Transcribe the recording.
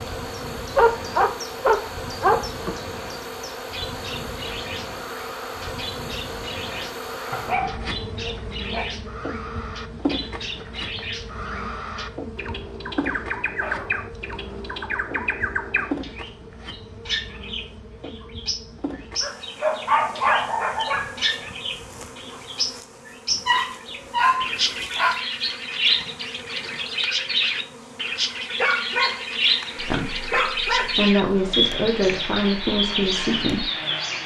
And that we assist Odo to find the things he is seeking.